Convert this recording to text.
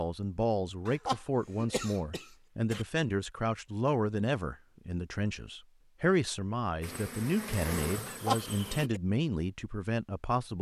and balls raked the fort once more, and the defenders crouched lower than ever in the trenches. Harry surmised that the new cannonade was intended mainly to prevent a possible